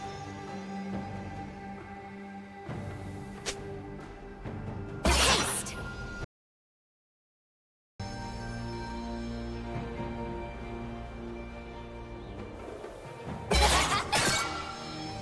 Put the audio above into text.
(no speech)